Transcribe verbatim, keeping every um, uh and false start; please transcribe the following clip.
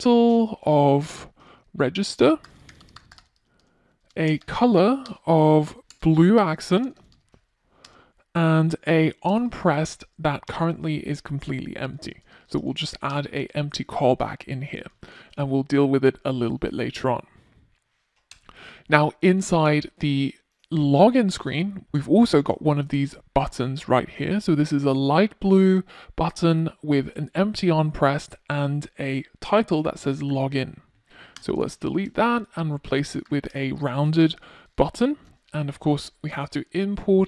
title of register, a color of blue accent, and a onPressed that currently is completely empty. So we'll just add a empty callback in here, and we'll deal with it a little bit later on. Now inside the login screen, we've also got one of these buttons right here. So this is a light blue button with an empty onPressed and a title that says login. So let's delete that and replace it with a rounded button. And of course we have to import